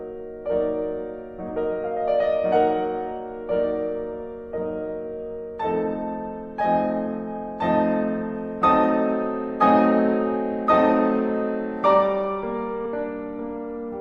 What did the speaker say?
(no speech)